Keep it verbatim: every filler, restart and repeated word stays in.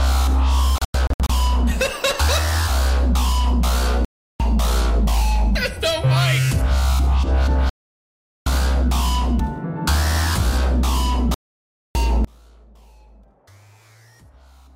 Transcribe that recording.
(no speech)